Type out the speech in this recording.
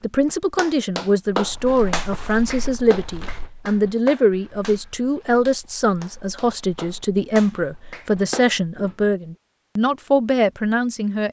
The principal condition was the restoring of Francis's liberty and the delivery of his 2 eldest sons as hostages to the emperor for the cession of Burgundy. Not forbear pronouncing her